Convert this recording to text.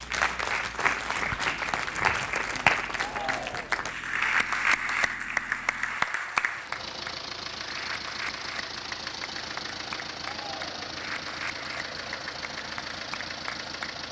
(no speech)